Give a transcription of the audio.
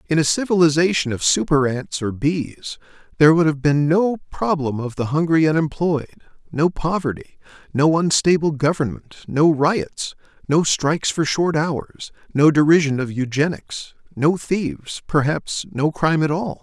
In a civilization of super ants or bees, there would have been no problem of the hungry unemployed, no poverty, no unstable government, no riots, no strikes for short hours, no derision of eugenics, no thieves, perhaps no crime at all.